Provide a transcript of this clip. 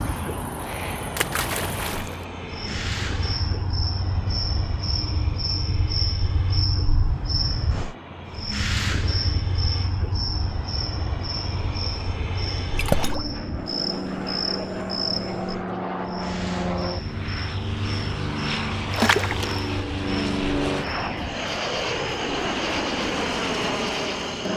(no speech)